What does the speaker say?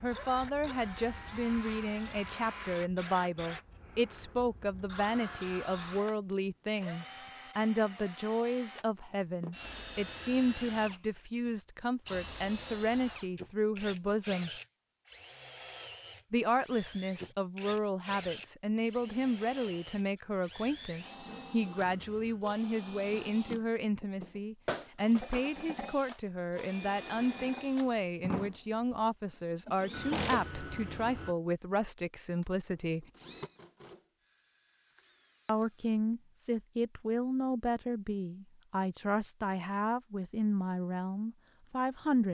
Her father had just been reading a chapter in the Bible. It spoke of the vanity of worldly things, and of the joys of heaven. It seemed to have diffused comfort and serenity through her bosom. The artlessness of rural habits enabled him readily to make her acquaintance. He gradually won his way into her intimacy, and paid his court to her in that unthinking way in which young officers are too apt to trifle with rustic simplicity. Our king, sith it will no better be, I trust I have within my realm 500